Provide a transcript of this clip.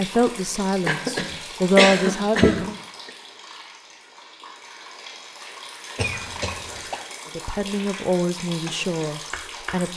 I felt the silence, although I was hardly the paddling of oars near the shore, and a